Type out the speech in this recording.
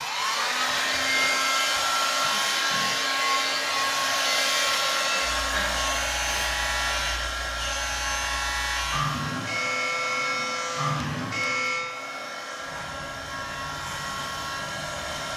(no speech)